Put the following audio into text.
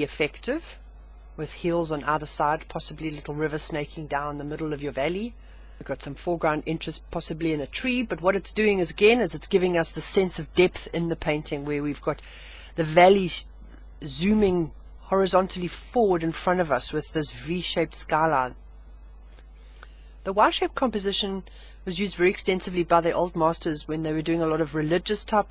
effective, with hills on either side, possibly a little river snaking down the middle of your valley. We've got some foreground interest possibly in a tree, but what it's doing is, again, is it's giving us the sense of depth in the painting, where we've got the valley zooming horizontally forward in front of us with this V-shaped skyline. The Y-shaped composition was used very extensively by the old masters when they were doing a lot of religious type